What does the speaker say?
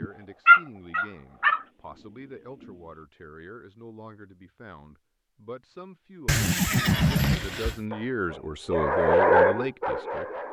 and exceedingly game. Possibly the Ultra Water Terrier is no longer to be found, but some few of them a dozen years or so ago in the Lake District